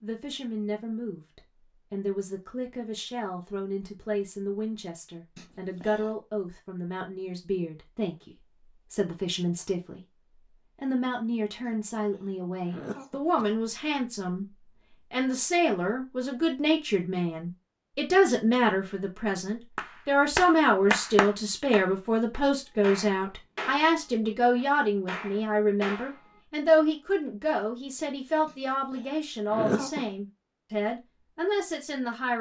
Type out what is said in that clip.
The fisherman never moved, and there was the click of a shell thrown into place in the Winchester, and a guttural oath from the mountaineer's beard. "Thank ye," said the fisherman stiffly, and the mountaineer turned silently away. "The woman was handsome, and the sailor was a good-natured man. It doesn't matter for the present. There are some hours still to spare before the post goes out. I asked him to go yachting with me, I remember, and though he couldn't go, he said he felt the obligation all the same, Ted, unless it's in the higher